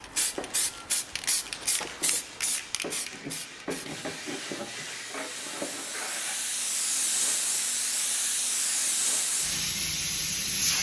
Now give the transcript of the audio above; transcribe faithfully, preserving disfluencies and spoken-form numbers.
(no speech)